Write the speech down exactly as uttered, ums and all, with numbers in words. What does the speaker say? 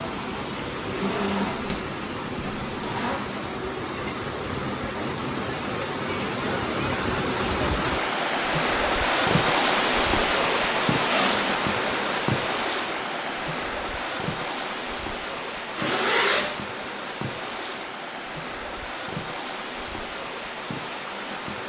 (no speech)